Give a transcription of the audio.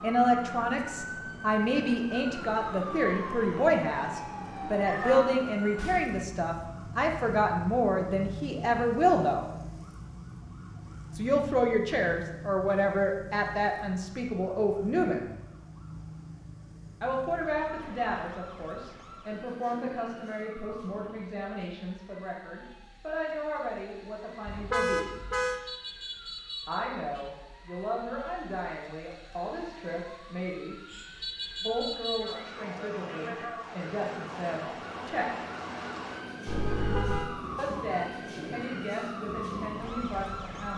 In electronics, I maybe ain't got the theory Pretty Boy has, but at building and repairing the stuff, I've forgotten more than he ever will know. So you'll throw your chairs or whatever at that unspeakable oaf Newman. I will photograph the cadavers, of course, and perform the customary post-mortem examinations for the record, but I know already what the findings will be. I know you'll love her undyingly all this trip, maybe. Both girls shrink visibly, and Justin says, check. But then, can you guess with intentionally but